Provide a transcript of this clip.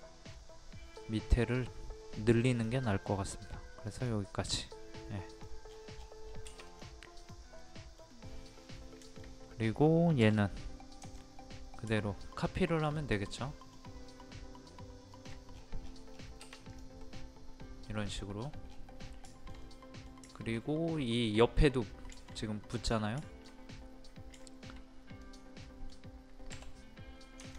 밑에를 늘리는 게 나을 것 같습니다. 그래서 여기까지. 그리고 얘는 그대로 카피를 하면 되겠죠. 이런 식으로. 그리고 이 옆에도 지금 붙잖아요.